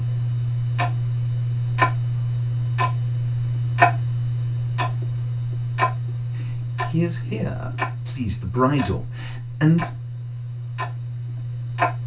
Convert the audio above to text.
He is here. Seize the bridle, and